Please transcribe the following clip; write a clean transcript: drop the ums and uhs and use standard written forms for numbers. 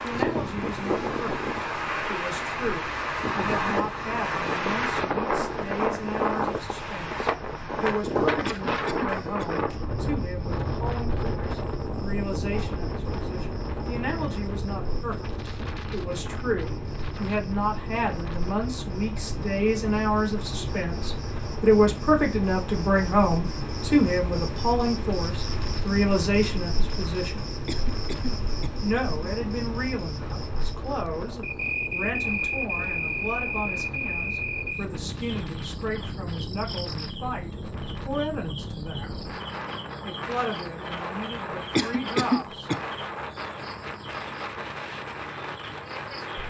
The analogy was not perfect. It was true. We have not had months, weeks, days, and hours of suspense. There was proof enough to bring home to him with appalling force the realization of his position. The analogy was not perfect. It was true. We had not had the months, weeks, days, and hours of suspense, but it was perfect enough to bring home to him with appalling force the realization of his position. No, it had been real enough. His clothes, rent and torn, and the blood upon his hands, where the skin had been scraped from his knuckles in the fight, bore evidence to that. A flood of it, and he needed but 3 drops.